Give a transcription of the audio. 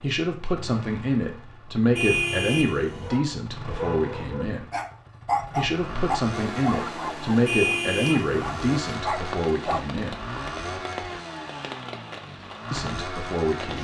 He should have put something in it to make it, at any rate, decent before we came in. He should have put something in it to make it, at any rate, decent before we came in. Decent before we came in.